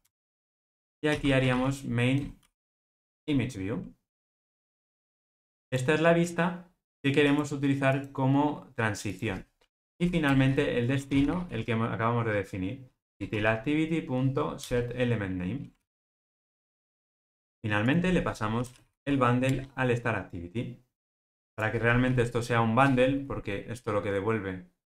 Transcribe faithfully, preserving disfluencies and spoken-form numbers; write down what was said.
Y aquí haríamos main image view. Esta es la vista que queremos utilizar como transición. Y finalmente el destino, el que acabamos de definir. TitlActivity.setElementName. Finalmente le pasamos el bundle al StartActivity. Para que realmente esto sea un bundle, porque esto lo que devuelve